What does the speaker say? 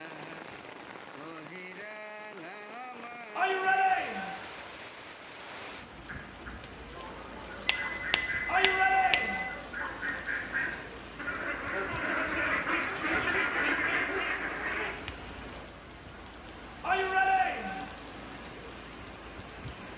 Are you ready? Are you ready? Are you ready?